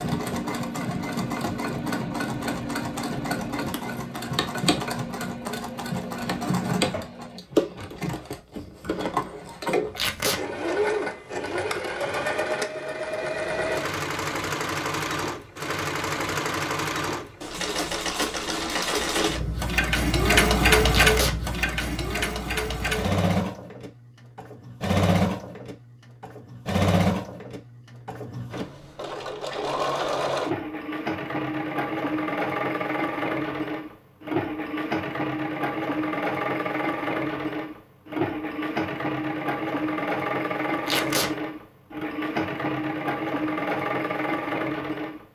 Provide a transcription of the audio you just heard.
(no speech)